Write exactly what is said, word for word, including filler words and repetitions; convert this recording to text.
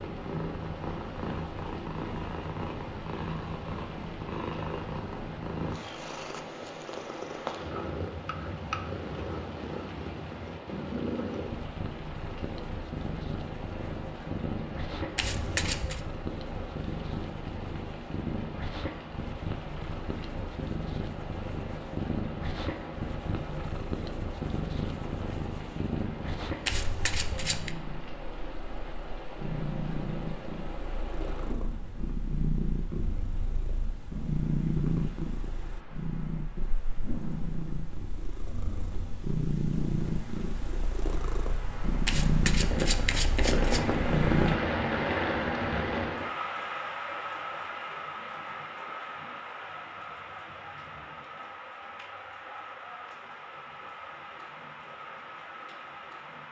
(no speech)